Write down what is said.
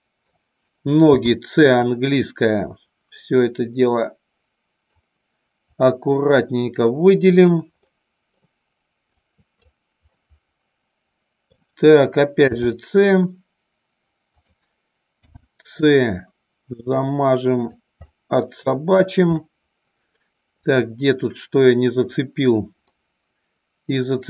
ноги С английская. Все это дело аккуратненько выделим. Так, опять же С замажем, отсобачим. Так, где тут, что я не зацепил? И зацепил.